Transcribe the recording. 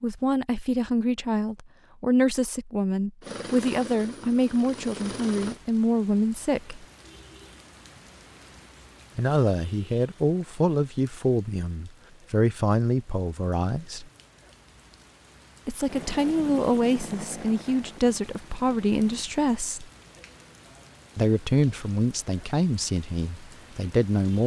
With one, I feed a hungry child, or nurse a sick woman. With the other, I make more children hungry and more women sick. Another he had all full of euphorbium, very finely pulverized. It's like a tiny little oasis in a huge desert of poverty and distress. They returned from whence they came, said he. They did no more.